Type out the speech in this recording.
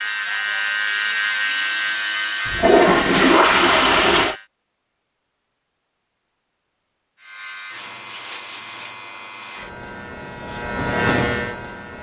(no speech)